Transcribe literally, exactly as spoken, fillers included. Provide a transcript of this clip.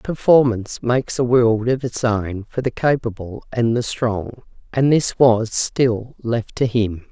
Performance makes a world of its own for the capable and the strong, and this was still left to him.